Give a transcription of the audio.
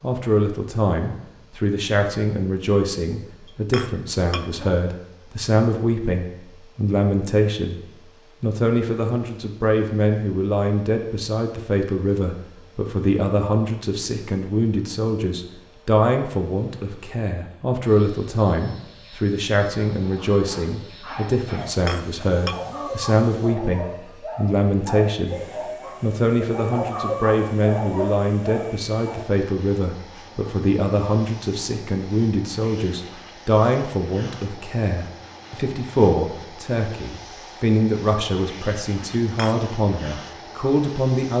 After a little time, through the shouting and rejoicing, a different sound was heard, the sound of weeping and lamentation, not only for the hundreds of brave men who were lying dead beside the fatal river, but for the other hundreds of sick and wounded soldiers, dying for want of care. After a little time, through the shouting and rejoicing, a different sound was heard, the sound of weeping and lamentation, not only for the hundreds of brave men who were lying dead beside the fatal river, but for the other hundreds of sick and wounded soldiers, dying for want of care. 54. Turkey, feeling that Russia was pressing too hard upon her, called upon the